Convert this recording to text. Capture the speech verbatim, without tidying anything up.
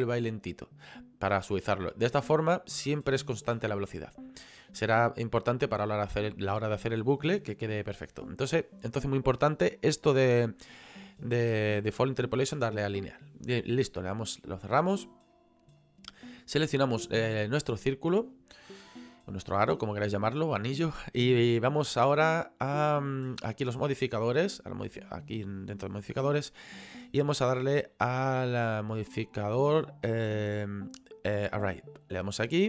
va lentito para suavizarlo. De esta forma siempre es constante la velocidad. Será importante para la hora de hacer, la hora de hacer el bucle que quede perfecto. Entonces, entonces muy importante esto de, de Default Interpolation, darle a lineal. Listo, le damos, lo cerramos. Seleccionamos eh, nuestro círculo, o nuestro aro, como queráis llamarlo, o anillo. Y vamos ahora a aquí los modificadores, al modifi aquí dentro de modificadores. Y vamos a darle al modificador eh, eh, Array. Le damos aquí